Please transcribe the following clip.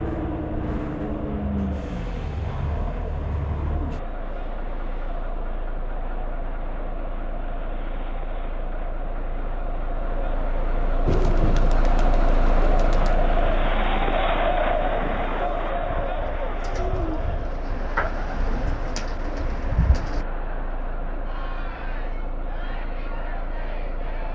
(no speech)